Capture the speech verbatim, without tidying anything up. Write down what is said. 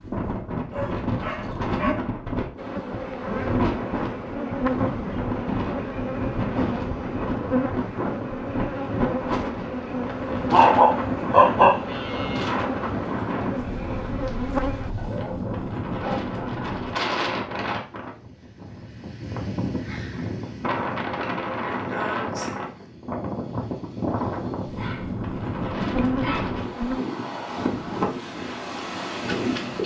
(no speech)